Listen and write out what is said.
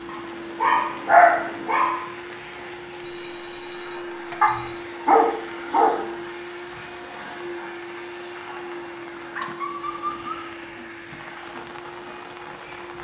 (no speech)